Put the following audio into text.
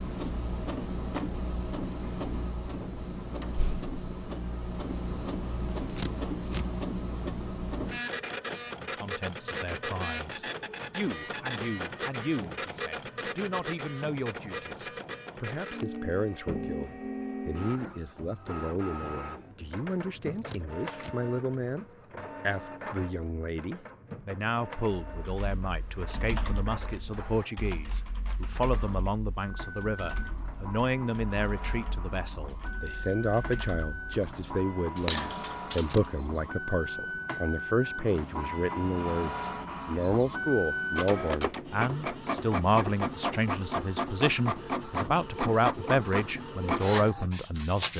Contents of their prize. You, and you, and you, he said, do not even know your duties. Perhaps his parents were killed, and he is left alone in the world. Do you understand English, my little man? Asked the young lady. They now pulled with all their might to escape from the muskets of the Portuguese, who followed them along the banks of the river, annoying them in their retreat to the vessel. They send off a child just as they would London, and book him like a parcel. On the first page was written the words, Normal School, Melbourne. And, still marvelling at the strangeness of his position, was about to pour out the beverage when the door opened and Nosdrip